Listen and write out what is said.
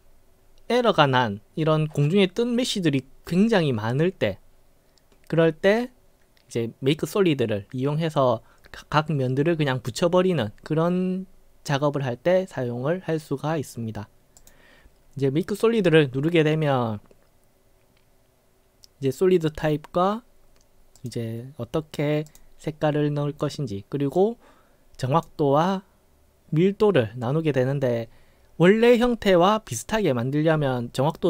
에러가 난 이런 공중에 뜬 메시들이 굉장히 많을 때, 그럴 때 이제 메이크 솔리드를 이용해서 각 면들을 그냥 붙여버리는 그런 작업을 할 때 사용을 할 수가 있습니다. 이제 메이크 솔리드를 누르게 되면 이제 솔리드 타입과 이제 어떻게 색깔을 넣을 것인지, 그리고 정확도와 밀도를 나누게 되는데, 원래 형태와 비슷하게 만들려면 정확도